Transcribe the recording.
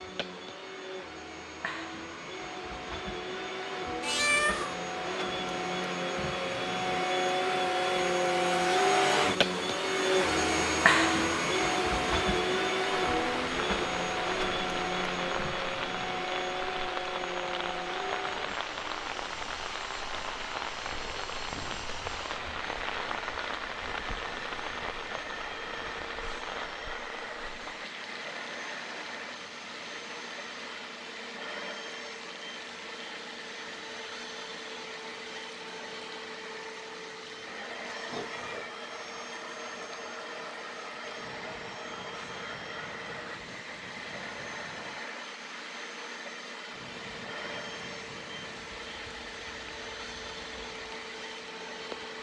(no speech)